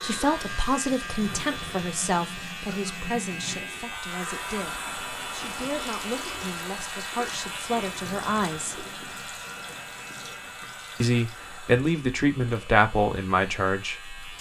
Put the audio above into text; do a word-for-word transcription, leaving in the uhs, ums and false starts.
She felt a positive contempt for herself that his presence should affect her as it did. She dared not look at him lest her heart should flutter to her eyes. Easy, and leave the treatment of Dapple in my charge.